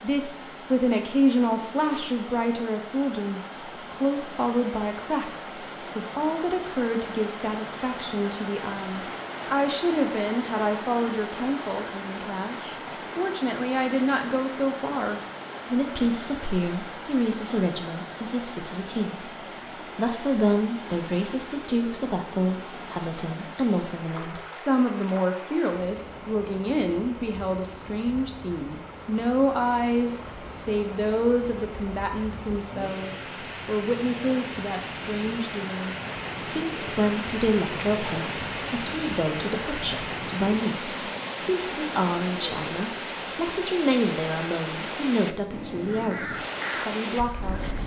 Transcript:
this with an occasional flash of brighter effulgence, close followed by a crack, was all that occurred to give satisfaction to the eye. I should have been, had I followed your counsel, Cousin Cash. Fortunately, I did not go so far. When it pleases a peer, he raises a regiment and gives it to the king. Thus have done their graces the Dukes of Athol, Hamilton, and Northumberland. Some of the more fearless, looking in, beheld a strange scene. No eyes, save those of the combatants themselves, were witnesses to that strange doing. Kings went to the Elector of Hesse as we go to the butcher to buy meat. Since we are in China, let us remain there a moment to note a peculiarity. Heavy blockhouse,